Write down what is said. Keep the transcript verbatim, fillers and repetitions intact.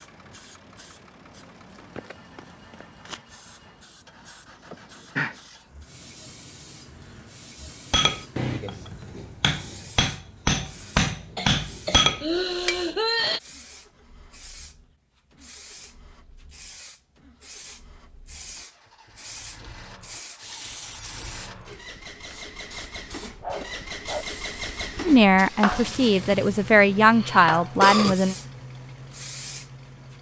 Near and perceived that it was a very young child laden with an